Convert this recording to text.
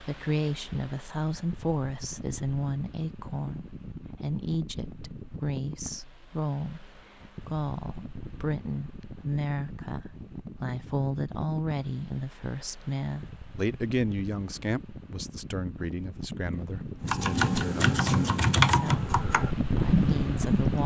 The creation of 1,000 forests is in one acorn, and Egypt, Greece, Rome, Gaul, Britain, America lie folded already in the first man. "Late again, you young scamp," was the stern greeting of his grandmother, when he appeared on the scene. By means of the